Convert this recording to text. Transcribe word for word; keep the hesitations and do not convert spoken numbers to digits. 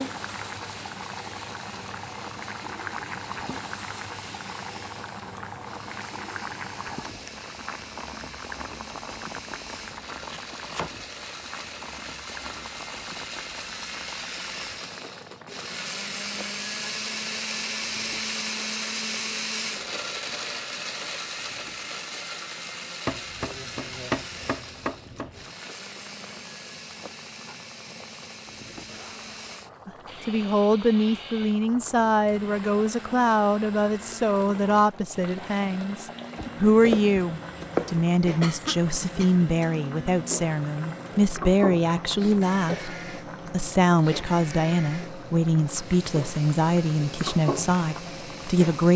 To behold beneath the leaning side, where goes a cloud above it so that opposite it hangs. "Who are you?" demanded Miss Josephine Barry without ceremony. Miss Barry actually laughed, a sound which caused Diana, waiting in speechless anxiety in the kitchen outside, to give a great